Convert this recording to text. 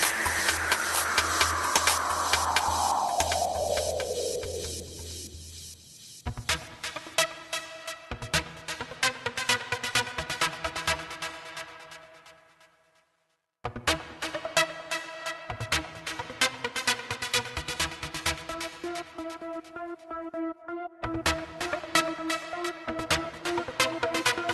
(no speech)